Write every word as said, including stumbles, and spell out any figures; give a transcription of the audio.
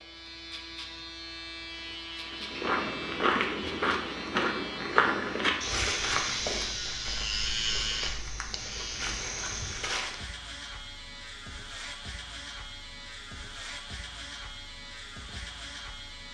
(no speech)